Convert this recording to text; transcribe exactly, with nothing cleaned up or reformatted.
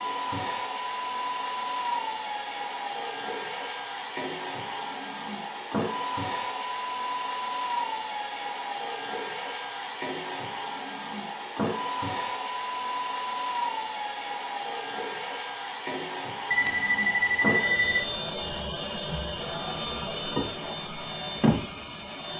(no speech)